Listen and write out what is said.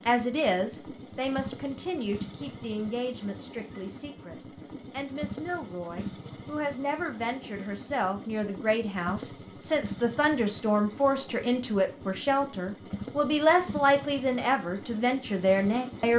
As it is, they must continue to keep the engagement strictly secret, and Miss Milroy, who has never ventured herself near the great house since the thunderstorm forced her into it for shelter, will be less likely than ever to venture there next.